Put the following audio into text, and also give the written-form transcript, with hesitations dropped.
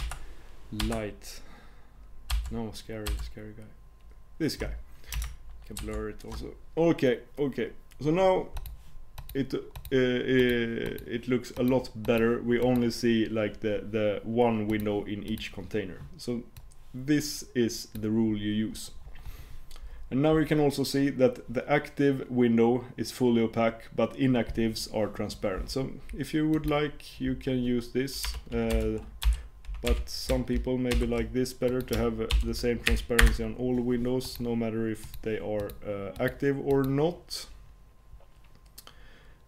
light. No, scary guy. This guy. You can blur it also. Okay. So now it looks a lot better. We only see like the one window in each container. So this is the rule you use. And now you can also see that the active window is fully opaque, but inactives are transparent. So if you would like, you can use this, but some people maybe like this better, to have the same transparency on all windows, no matter if they are active or not.